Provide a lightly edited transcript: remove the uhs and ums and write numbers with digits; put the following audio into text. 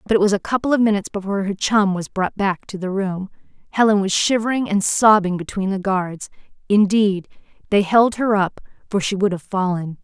but it was a couple of minutes before her chum was brought back to the room. Helen was shivering and sobbing between the guards. Indeed, they held her up, for she would have fallen.